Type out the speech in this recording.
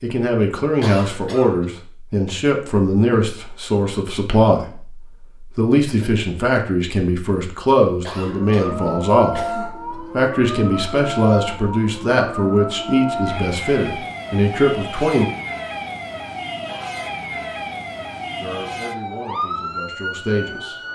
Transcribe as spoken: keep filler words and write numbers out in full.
It can have a clearinghouse for orders and ship from the nearest source of supply. The least efficient factories can be first closed when demand falls off. Factories can be specialized to produce that for which each is best fitted. In a trip of twenty, there are every one of these industrial stages.